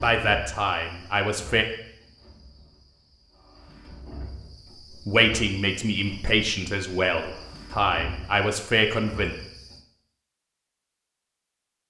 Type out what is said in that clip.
By that time, I was Waiting makes me impatient as well. I was fair convinced.